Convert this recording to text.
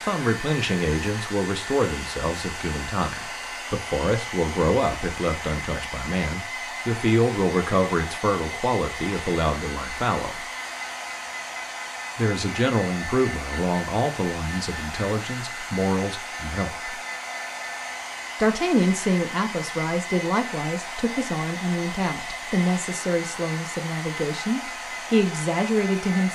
Some replenishing agents will restore themselves if given time. The forest will grow up if left untouched by man. The field will recover its fertile quality if allowed to lie fallow. There is a general improvement along all the lines of intelligence, morals, and health. D'Artagnan, seeing Athos rise, did likewise, took his arm, and went out. The necessary slowness of navigation he exaggerated to himself.